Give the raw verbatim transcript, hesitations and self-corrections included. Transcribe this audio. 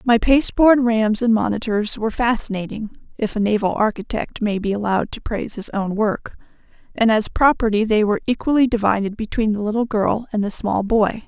My pasteboard rams and monitors were fascinating, if a naval architect may be allowed to praise his own work, and as property they were equally divided between the little girl and the small boy.